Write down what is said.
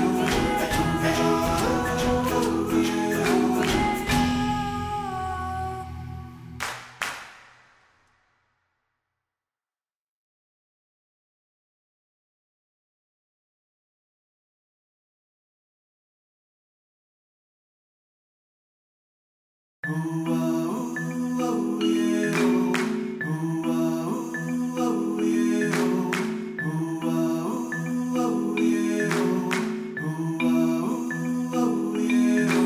(no speech)